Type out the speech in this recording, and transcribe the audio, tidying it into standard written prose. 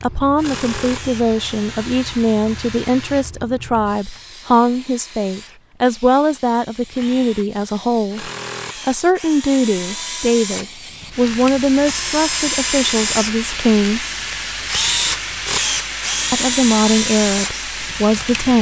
Upon the complete devotion of each man to the interest of the tribe hung his fate, as well as that of the community as a whole. A certain Dudu, David, was one of the most trusted officials of this king. That of the modern Arabs was the tent.